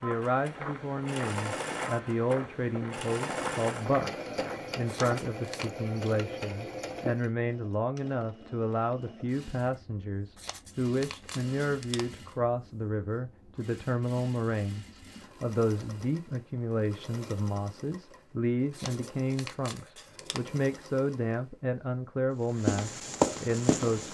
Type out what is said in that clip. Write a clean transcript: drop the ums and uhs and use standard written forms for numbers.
We arrived before noon at the old trading post called Buck, in front of the Seeking Glacier, and remained long enough to allow the few passengers who wished a nearer view to cross the river to the terminal moraines of those deep accumulations of mosses, leaves, and decaying trunks which make so damp and unclearable mass in the coast